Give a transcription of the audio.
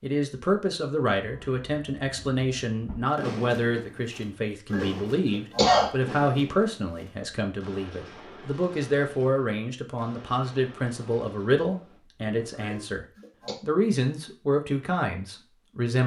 It is the purpose of the writer to attempt an explanation not of whether the Christian faith can be believed, but of how he personally has come to believe it. The book is therefore arranged upon the positive principle of a riddle and its answer. The reasons were of two kinds: resemblance